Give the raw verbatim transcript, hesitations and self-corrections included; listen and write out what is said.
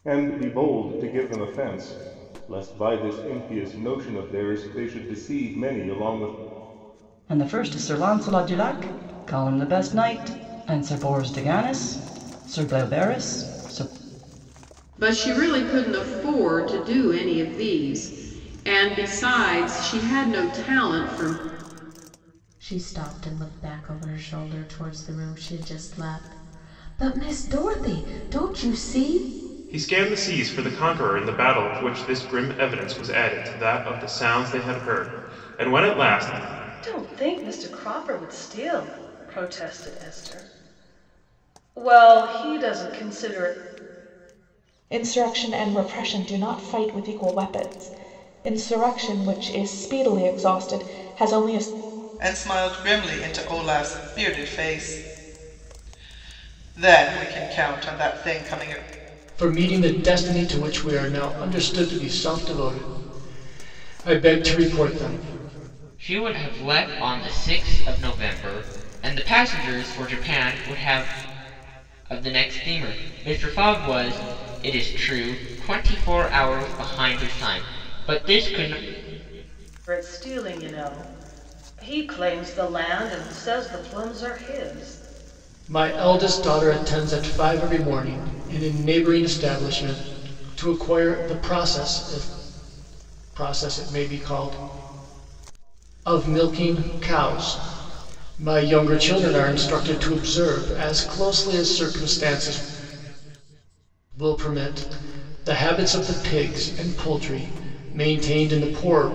And be bold to give them offense, lest by this impious notion of theirs they should deceive many along with them. And the first is Sir Launcelot du Lac, Colin the Best Knight, and Sir Bors de Ganis, Sir Bleoberis, Sir... But she really couldn't afford to do any of these, and besides, she had no talent from... She stopped and looked back over her shoulder towards the room she had just left. But Miss Dorothy, don't you see? He scanned the seas for the Conqueror in the battle of which this grim evidence was added to that of the sounds they had heard, and when at last... I don't think Mister Cropper would steal, protested Esther. Well, he doesn't consider it... Insurrection and repression do not fight with equal weapons. Insurrection, which is speedily exhausted, has only a... and smiled grimly into Olaf's bearded face. Then we can count on that thing coming in. For meeting the destiny to which we are now understood to be self-devoted. I beg to report them. She would have left on the sixth of November, and the passengers for Japan would have of the next steamer. Mister Fogg was, it is true, twenty-four hours behind his time, but this couldn't... For stealing, you know. He claims the land and says the plums are his. My eldest daughter attends at five every morning in a neighboring establishment to acquire the process, if process it may be called, of milking cows. My younger children are instructed to observe, as closely as circumstances will permit, the habits of the pigs and poultry maintained in the poorer